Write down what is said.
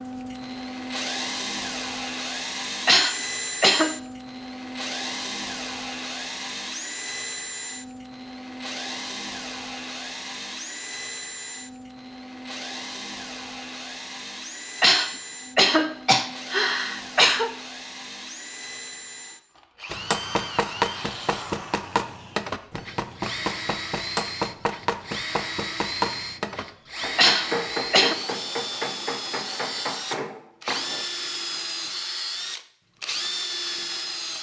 (no speech)